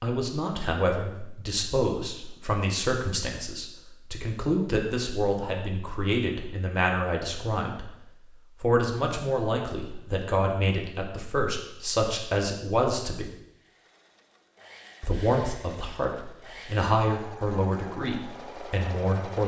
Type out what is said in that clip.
I was not, however, disposed, from these circumstances, to conclude that this world had been created in the manner I described; for it is much more likely that God made it at the first such as it was to be. The warmth of the heart, in a higher or lower degree, and more or